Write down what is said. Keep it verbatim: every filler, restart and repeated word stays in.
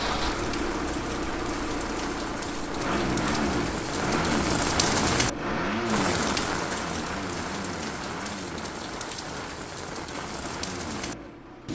(no speech)